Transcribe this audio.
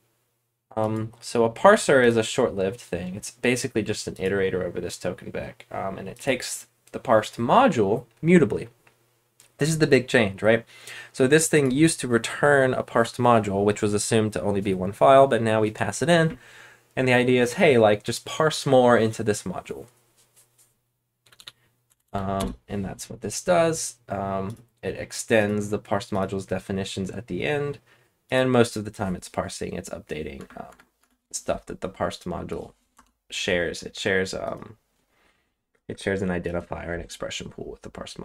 So a parser is a short-lived thing. It's basically just an iterator over this token bank, and it takes the parsed module mutably. This is the big change, right? So this thing used to return a parsed module, which was assumed to only be one file, but now we pass it in. And the idea is, hey, like, just parse more into this module. And that's what this does. It extends the parsed module's definitions at the end. And most of the time it's parsing, it's updating stuff that the parsed module shares. It shares an identifier and expression pool with the parsed module.